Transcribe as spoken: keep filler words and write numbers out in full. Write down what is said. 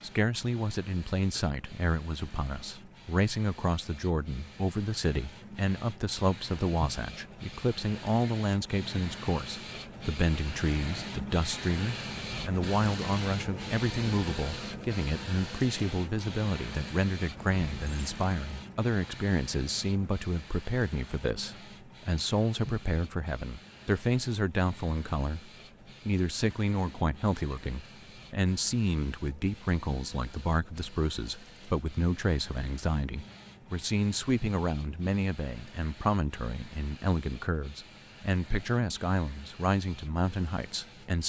Scarcely was it in plain sight ere it was upon us, racing across the Jordan, over the city, and up the slopes of the Wasatch, eclipsing all the landscapes in its course, the bending trees, the dust streamers, and the wild onrush of everything movable, giving it an appreciable visibility that rendered it grand and inspiring. Other experiences seem but to have prepared me for this, as souls are prepared for heaven. Their faces are doubtful in color, neither sickly nor quite healthy looking, and seamed with deep wrinkles like the bark of the spruces, but with no trace of anxiety, were seen sweeping around many a bay and promontory in elegant curves, and picturesque islands rising to mountain heights, and